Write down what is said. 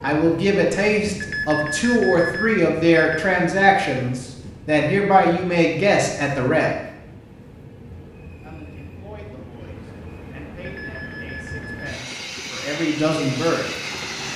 I will give a taste of 2 or 3 of their transactions, that hereby you may guess at the rep. Employed the boys and paid them a 6 pence for every dozen birds.